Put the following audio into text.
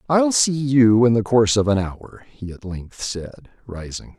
"I'll see you in the course of an hour," he at length said, rising.